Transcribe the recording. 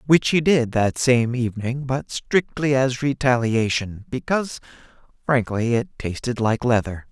which he did that same evening, but strictly as retaliation, because, frankly, it tasted like leather.